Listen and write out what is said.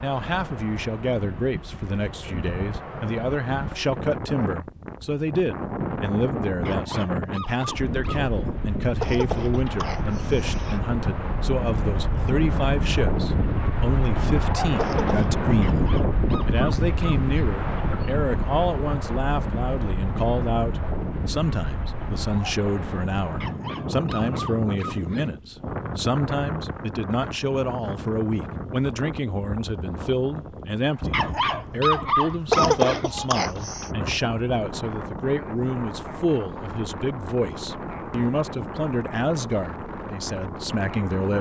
Now half of you shall gather grapes for the next few days, and the other half shall cut timber." So they did, and lived there that summer, and pastured their cattle, and cut hay for the winter, and fished and hunted. So of those 35 ships, only 15 got to Greenland. And as they came nearer, Eric all at once laughed loudly and called out, "Sometimes the sun showed for an hour, sometimes for only a few minutes. Sometimes it did not show at all for a week." When the drinking horns had been filled and emptied, Eric pulled himself up and smiled and shouted out so that the great room was full of his big voice. "You must have plundered Asgard," they said, smacking their lips.